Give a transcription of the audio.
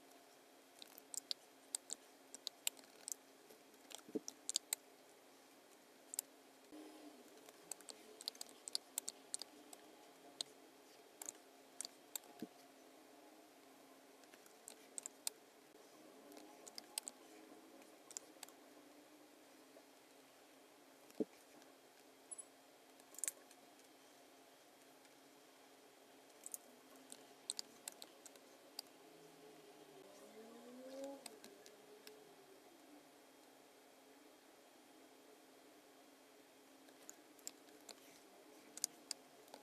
(no speech)